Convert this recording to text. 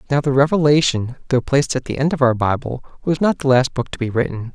Now the Revelation, though placed at the end of our Bible, was not the last book to be written.